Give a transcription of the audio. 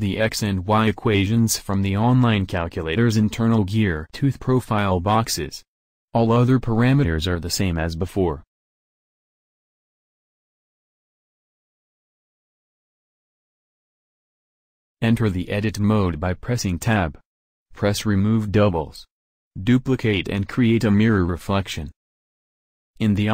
The X and Y equations from the online calculator's internal gear tooth profile boxes. All other parameters are the same as before. Enter the edit mode by pressing Tab. Press Remove Doubles. Duplicate and create a mirror reflection. In the